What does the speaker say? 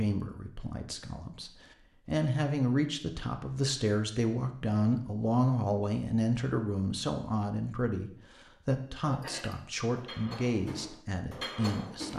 chamber," replied Scollops. And having reached the top of the stairs, they walked down a long hallway and entered a room so odd and pretty that Tot stopped short and gazed at it in astonishment.